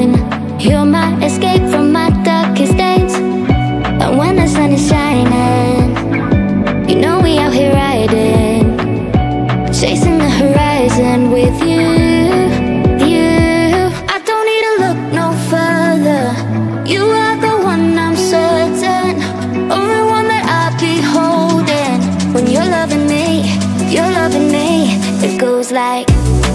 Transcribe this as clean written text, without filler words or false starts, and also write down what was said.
You're my escape from my darkest days. And when the sun is shining, you know we out here riding, chasing the horizon with you. I don't need to look no further. You are the one, I'm certain. Only one that I'll be holding. When you're loving me, it goes like